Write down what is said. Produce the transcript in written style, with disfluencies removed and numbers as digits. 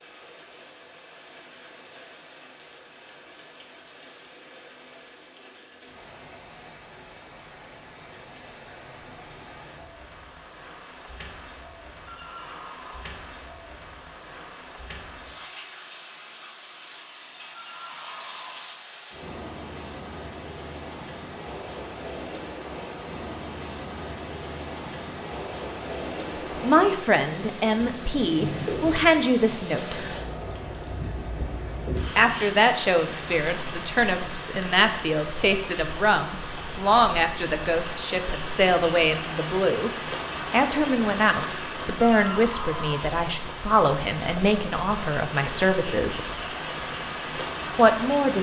My friend, M.P., will hand you this note. After that show of spirits, the turnips in that field tasted of rum, long after the ghost ship had sailed away into the blue. As Herman went out, the Baron whispered me that I should follow him and make an offer of my services. What more did